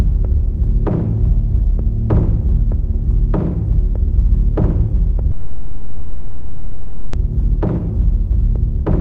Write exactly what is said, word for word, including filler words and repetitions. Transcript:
(no speech)